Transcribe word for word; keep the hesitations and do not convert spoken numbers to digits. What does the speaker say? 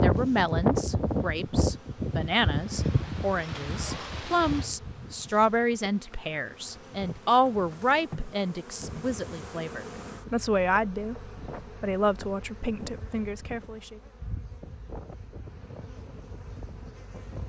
There were melons, grapes, bananas, oranges, plums, strawberries, and pears, and all were ripe and exquisitely flavored. That's the way I'd do, but I love to watch her pink-tipped fingers carefully shape it.